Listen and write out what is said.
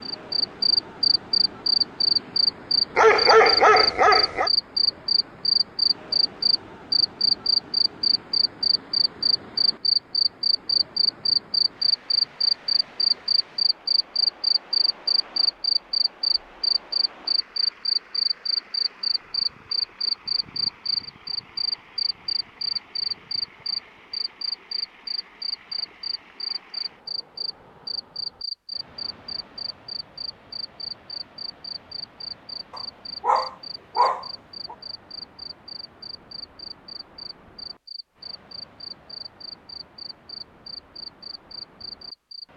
(no speech)